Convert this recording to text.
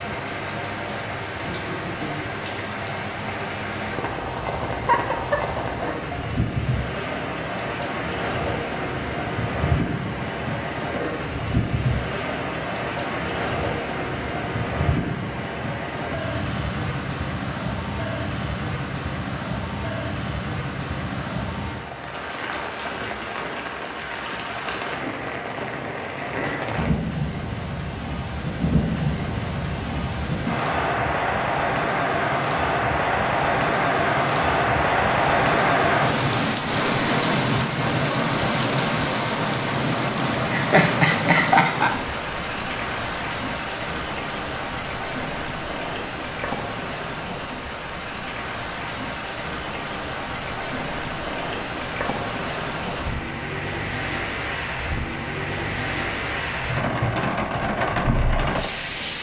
(no speech)